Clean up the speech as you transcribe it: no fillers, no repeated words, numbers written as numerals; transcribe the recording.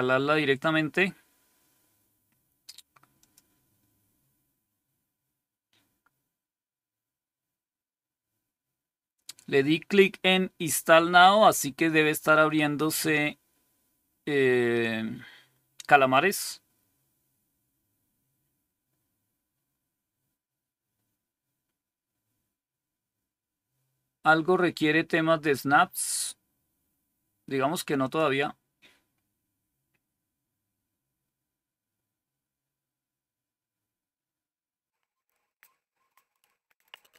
Jalarla directamente. Le di clic en Install Now, así que debe estar abriéndose Calamares. Algo requiere temas de snaps. Digamos que no todavía.